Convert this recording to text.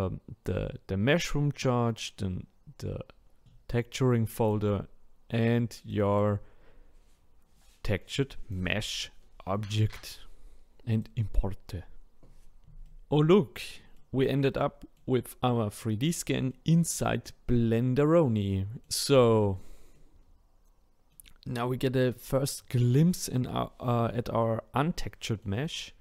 the mushroom charge, then the texturing folder, and your textured mesh object, and import. Oh look, we ended up with our 3D scan inside Blenderoni. So now we get a first glimpse at our untextured mesh.